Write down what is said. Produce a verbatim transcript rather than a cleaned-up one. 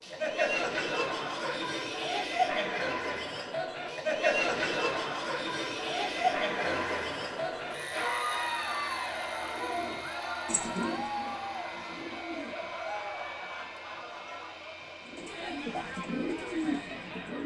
(no speech)